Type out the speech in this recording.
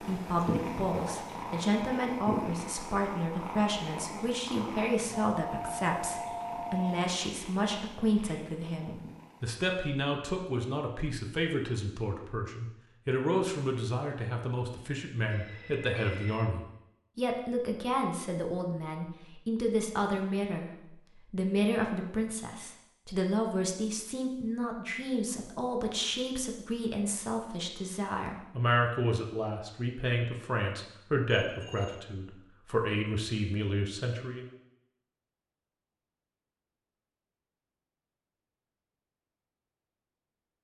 In public balls, the gentleman offers his partner refreshments which she very seldom accepts, unless she is much acquainted with him. The step he now took was not a piece of favoritism toward a Persian. It arose from a desire to have the most efficient men at the head of the army. Yet look again, said the old man, into this other mirror, the mirror of the princess. To the lovers they seemed not dreams at all, but shapes of greed and selfish desire. America was at last repaying to France her debt of gratitude for aid received merely a century